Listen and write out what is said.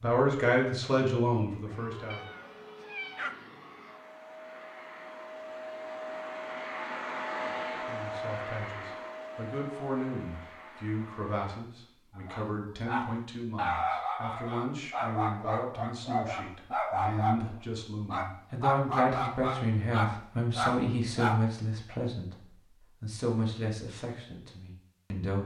Bowers guided the sledge alone for the first hour. Soft patches. A good forenoon. Few crevasses. We covered 10.2 miles. After lunch, we were enveloped in a snow sheet. Land just looming. A dark bright breaks me in half. I'm sorry he's so much less pleasant and so much less affectionate to me. And though